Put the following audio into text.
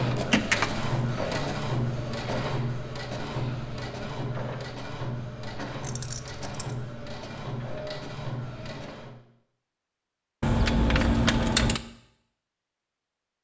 (no speech)